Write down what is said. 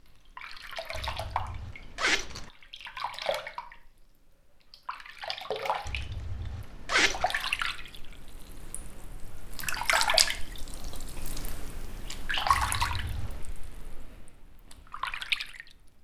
(no speech)